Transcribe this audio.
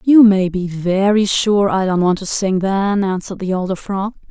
"You may be very sure I don't want to sing then," answered the older frog.